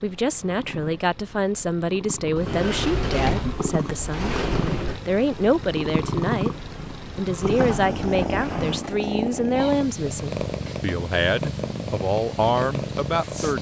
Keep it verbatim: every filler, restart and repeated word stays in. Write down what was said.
"We've just naturally got to find somebody to stay with them sheep, Dad," said the son. "There ain't nobody there tonight, and as near as I can make out there's three ewes and their lambs missing." Bill had, of all armed, about thirty